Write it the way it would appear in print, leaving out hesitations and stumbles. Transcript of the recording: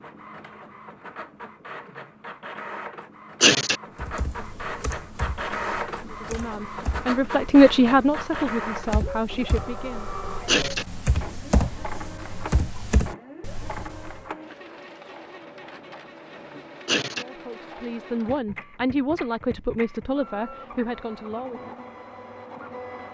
Man, and reflecting that she had not settled with herself how she should begin. More folks pleased than one, and he wasn't likely to put Mr. Tulliver, who had gone to law with him.